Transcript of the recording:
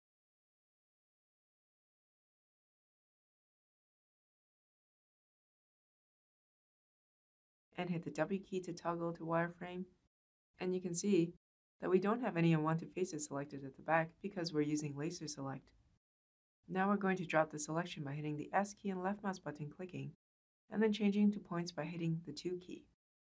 And hit the W key to toggle to wireframe. And you can see that we don't have any unwanted faces selected at the back because we're using laser select. Now we're going to drop the selection by hitting the S key and left mouse button clicking, and then changing to points by hitting the 2 key.